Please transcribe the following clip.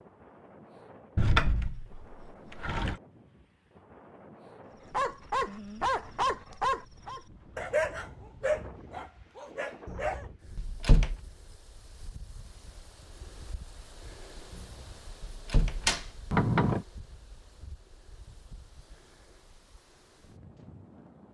(no speech)